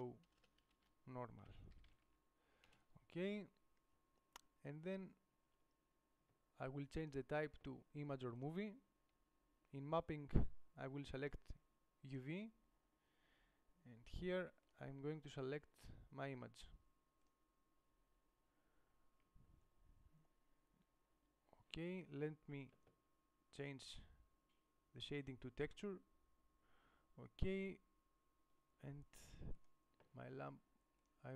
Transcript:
normal. Okay, and then I will change the type to image or movie. In mapping I will select UV, and here I'm going to select my image. Okay, let me change the shading to texture. Okay, and my lamp